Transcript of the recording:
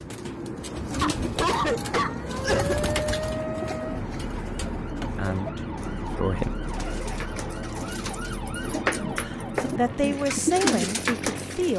For him. That they were sailing, we could feel